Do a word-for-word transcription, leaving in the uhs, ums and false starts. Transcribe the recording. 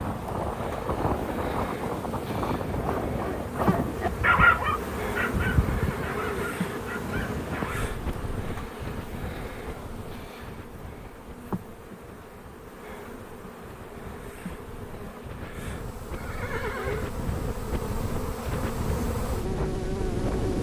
(no speech)